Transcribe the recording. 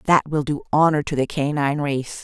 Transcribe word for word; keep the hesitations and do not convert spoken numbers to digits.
That will do honor to the canine race.